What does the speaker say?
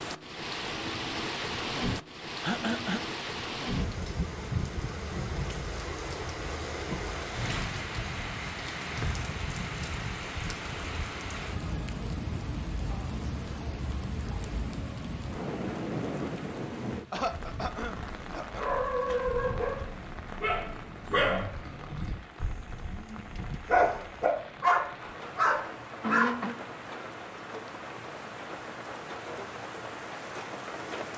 (no speech)